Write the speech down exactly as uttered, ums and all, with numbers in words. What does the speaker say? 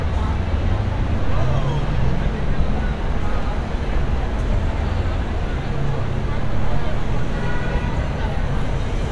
(no speech)